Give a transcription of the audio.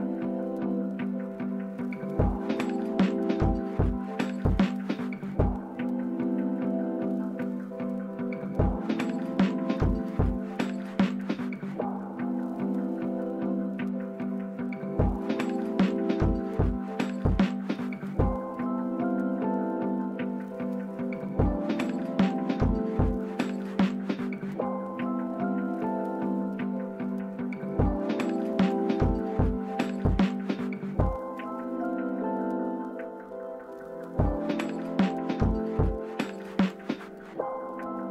(no speech)